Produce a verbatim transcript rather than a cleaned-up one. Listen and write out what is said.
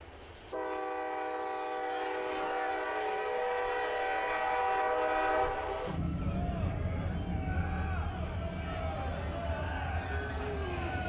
(no speech)